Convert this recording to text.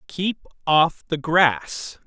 Keep off the grass.